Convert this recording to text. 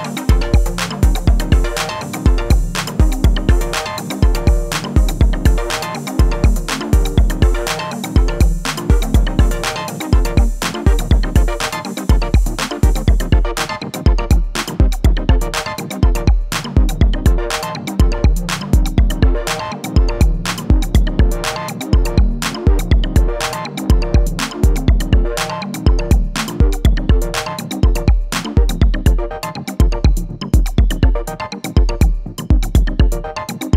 (no speech)